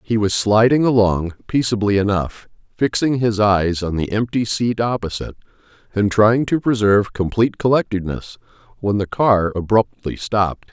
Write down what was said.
He was sliding along peaceably enough, fixing his eyes on the empty seat opposite, and trying to preserve complete collectedness, when the car abruptly stopped.